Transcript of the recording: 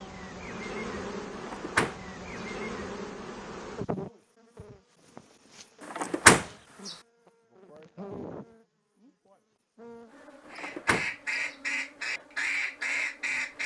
(no speech)